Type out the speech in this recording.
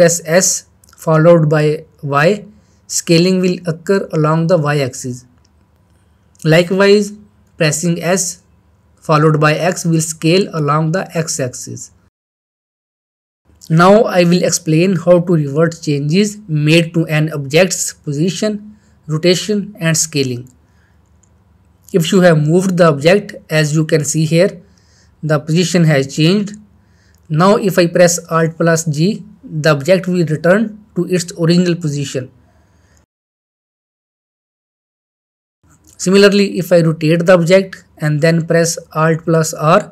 press S followed by Y, scaling will occur along the Y-axis. Likewise, pressing S followed by X will scale along the X-axis. Now I will explain how to revert changes made to an object's position, rotation and scaling. If you have moved the object, as you can see here, the position has changed. Now if I press Alt plus G, the object will return to its original position. Similarly, if I rotate the object and then press Alt plus R,